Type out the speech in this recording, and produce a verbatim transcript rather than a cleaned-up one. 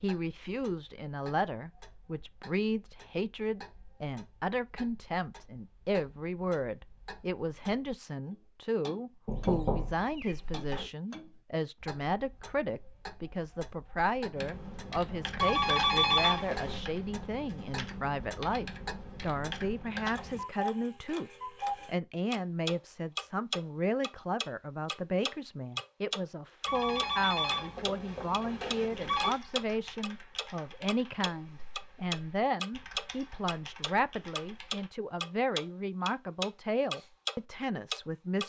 he refused in a letter which breathed hatred and utter contempt in every word. It was Henderson, too, who resigned his position as dramatic critic because the proprietor of his paper did rather a shady thing in private life. Dorothy perhaps has cut a new tooth, and Anne may have said something really clever about the baker's man. It was a full hour before he volunteered an observation of any kind, and then he plunged rapidly into a very remarkable tale. The tennis with Miss